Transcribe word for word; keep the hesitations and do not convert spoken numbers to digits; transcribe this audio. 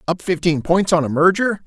Up fifteen points on a merger?